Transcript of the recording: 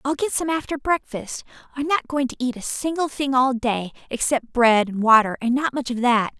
I'll get some after breakfast. I'm not going to eat a single thing all day except bread and water and not much of that.